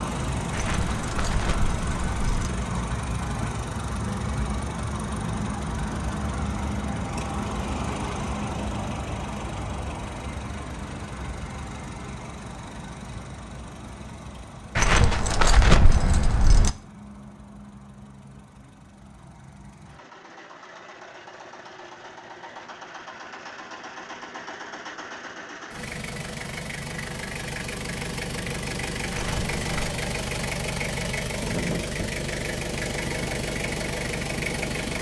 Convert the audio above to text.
(no speech)